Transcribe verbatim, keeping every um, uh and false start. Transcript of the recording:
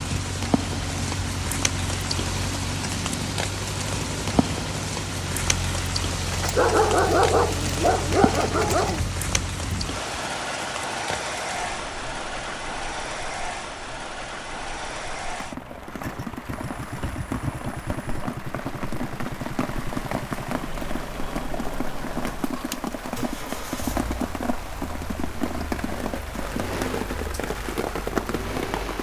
(no speech)